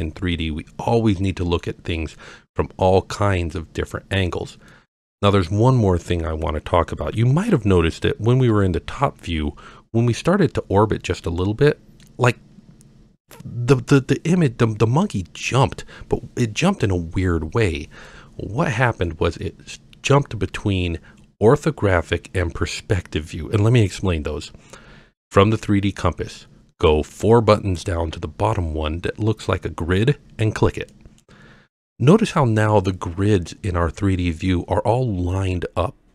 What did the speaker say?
in 3D, we always need to look at things from all kinds of different angles. Now there's one more thing I want to talk about. You might have noticed it when we were in the top view, when we started to orbit just a little bit, like the image, the monkey jumped, but it jumped in a weird way. What happened was it jumped between orthographic and perspective view. And let me explain those. From the 3D compass, go 4 buttons down to the bottom one that looks like a grid and click it. Notice how now the grids in our 3D view are all lined up